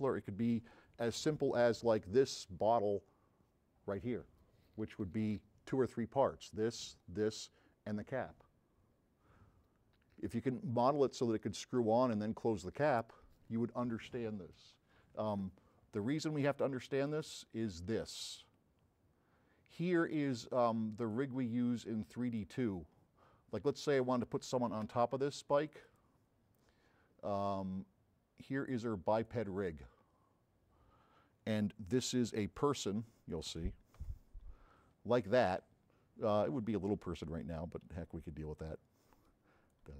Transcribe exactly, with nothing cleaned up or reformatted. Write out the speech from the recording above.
simpler. It could be as simple as like this bottle right here, which would be two or three parts, this, this, and the cap. If you can model it so that it could screw on and then close the cap, you would understand this. Um, the reason we have to understand this is this. Here is um, the rig we use in three D two. Like, let's say I wanted to put someone on top of this bike. Um, here is our biped rig. And this is a person, you'll see, like that. Uh, it would be a little person right now, but heck, we could deal with that. Uh,